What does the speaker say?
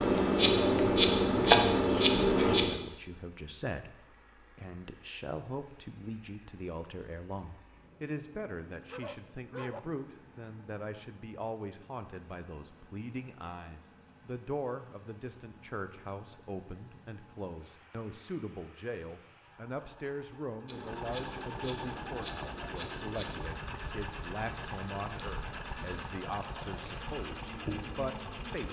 what you have just said, and shall hope to lead you to the altar ere long. It is better that she should think me a brute than that I should be always haunted by those pleading eyes. The door of the distant church house opened and closed. No suitable jail. An upstairs room in the large adobe courthouse was selected as its last home on earth, as the officers supposed, but fate